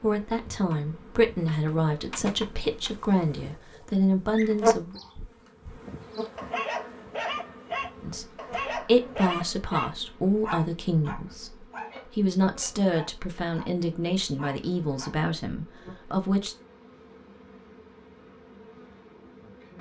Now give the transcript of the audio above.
For at that time Britain had arrived at such a pitch of grandeur that an abundance of it far surpassed all other kingdoms. He was not stirred to profound indignation by the evils about him, of which